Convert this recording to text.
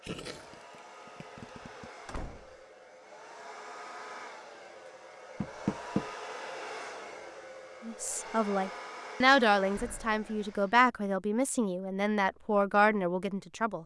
Of life. Now, darlings, it's time for you to go back or they'll be missing you, and then that poor gardener will get into trouble.